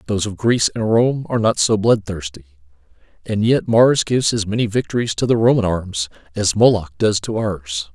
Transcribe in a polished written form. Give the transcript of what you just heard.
Those of Greece and Rome are not so bloodthirsty. And yet Mars gives as many victories to the Roman arms as Moloch does to ours.